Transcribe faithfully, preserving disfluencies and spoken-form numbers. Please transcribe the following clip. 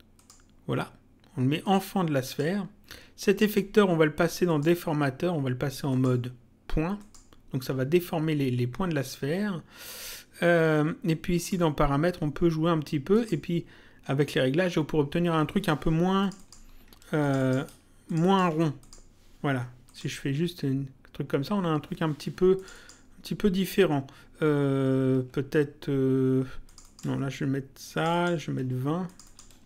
Voilà, on le met en fond de la sphère. Cet effecteur, on va le passer dans déformateur, on va le passer en mode point. Donc ça va déformer les, les points de la sphère. Euh, et puis ici dans paramètres, on peut jouer un petit peu. Et puis avec les réglages, pour obtenir un truc un peu moins, euh, moins rond. Voilà, si je fais juste un truc comme ça, on a un truc un petit peu, un petit peu différent. Euh, Peut-être... Euh, non, là je vais mettre ça, je vais mettre vingt.